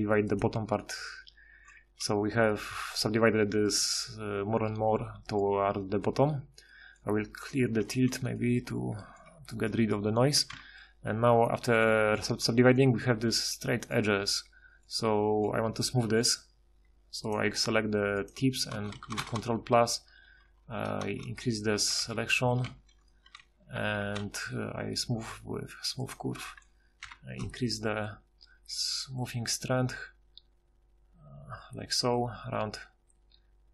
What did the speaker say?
divide the bottom part. So we have subdivided this more and more toward the bottom. I will clear the tilt maybe to get rid of the noise. And now after subdividing we have these straight edges. So I want to smooth this. So I select the tips and Ctrl plus. I increase the selection and I smooth with smooth curve. I increase the smoothing strength like so, around